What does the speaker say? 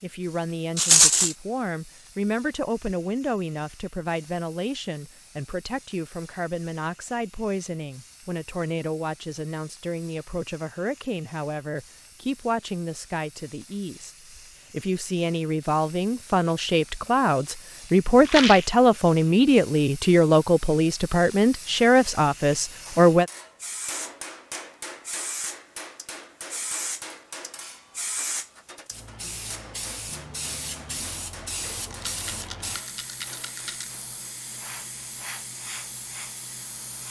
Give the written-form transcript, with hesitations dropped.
If you run the engine to keep warm, remember to open a window enough to provide ventilation and protect you from carbon monoxide poisoning. When a tornado watch is announced during the approach of a hurricane, however, keep watching the sky to the east. If you see any revolving, funnel-shaped clouds, report them by telephone immediately to your local police department, sheriff's office, or